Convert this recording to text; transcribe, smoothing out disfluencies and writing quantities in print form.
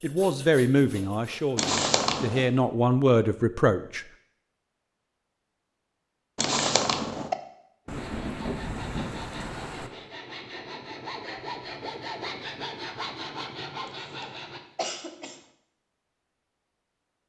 It was very moving, I assure you, to hear not one word of reproach.